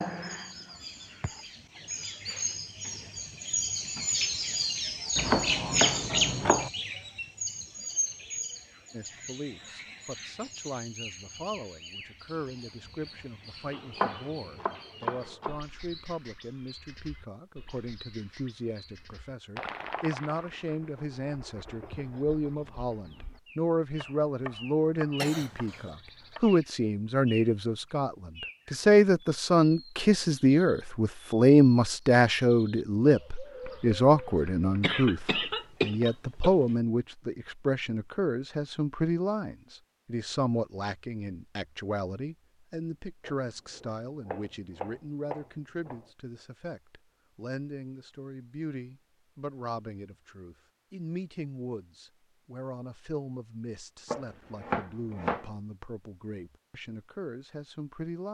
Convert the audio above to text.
Police, but such lines as the following, which occur in the description of the fight with the boar, though a staunch Republican, Mr. Peacock, according to the enthusiastic professor, is not ashamed of his ancestor, King William of Holland, nor of his relatives Lord and Lady Peacock, who, it seems, are natives of Scotland. To say that the sun kisses the earth with flame-mustachioed lip is awkward and uncouth. And yet the poem in which the expression occurs has some pretty lines. It is somewhat lacking in actuality, and the picturesque style in which it is written rather contributes to this effect, lending the story beauty, but robbing it of truth. In meeting woods, whereon a film of mist slept like the bloom upon the purple grape, the expression occurs has some pretty lines.